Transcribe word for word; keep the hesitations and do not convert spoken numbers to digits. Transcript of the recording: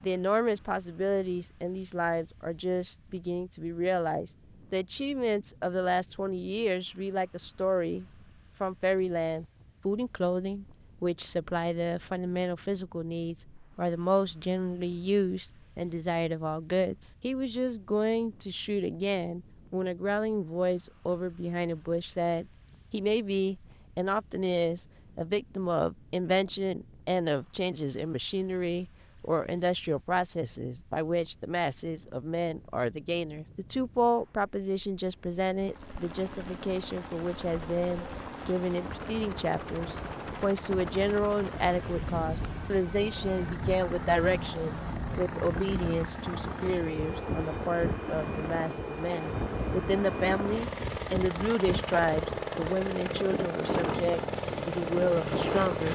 The enormous possibilities in these lines are just beginning to be realized. The achievements of the last twenty years read like a story from fairyland. Food and clothing, which supply the fundamental physical needs, are the most generally used and desired of all goods. He was just going to shoot again when a growling voice over behind a bush said, "He may be, and often is, a victim of invention and of changes in machinery or industrial processes by which the masses of men are the gainers." The twofold proposition just presented, the justification for which has been given in preceding chapters, points to a general and adequate cause. Civilization began with direction, with obedience to superiors on the part of the mass of men. Within the family and the brutish tribes, the women and children were subject to the will of the stronger,